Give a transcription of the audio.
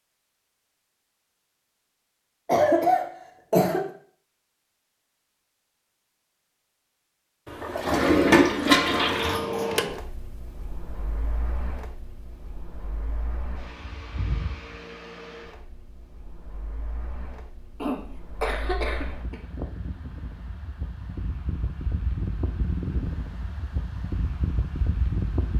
(no speech)